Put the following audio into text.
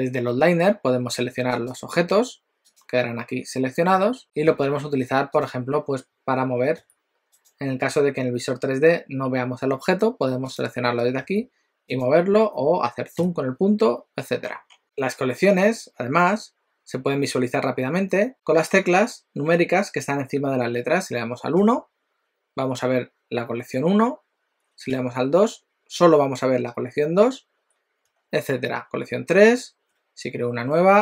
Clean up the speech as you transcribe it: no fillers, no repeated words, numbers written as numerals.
Desde los liners podemos seleccionar los objetos, quedarán aquí seleccionados y lo podemos utilizar, por ejemplo, pues para mover. En el caso de que en el visor 3D no veamos el objeto, podemos seleccionarlo desde aquí y moverlo o hacer zoom con el punto, etc. Las colecciones, además, se pueden visualizar rápidamente con las teclas numéricas que están encima de las letras. Si le damos al 1, vamos a ver la colección 1. Si le damos al 2, solo vamos a ver la colección 2, etc. Colección 3, si creo una nueva,